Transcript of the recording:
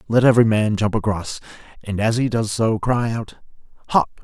Let every man jump across, and as he does so, cry out, 'Hawk!